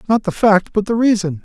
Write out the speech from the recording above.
Not the fact, but the reason.